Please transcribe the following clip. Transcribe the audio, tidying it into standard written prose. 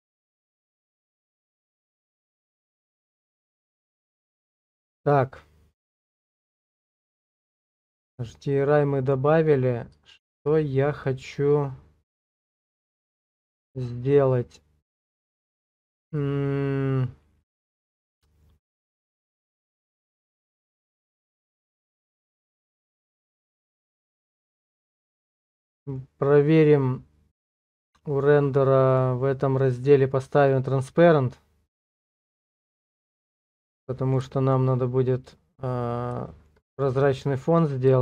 Так, HDRI мы добавили. Что я хочу сделать? Проверим у рендера в этом разделе, поставим Transparent, потому что нам надо будет прозрачный фон сделать.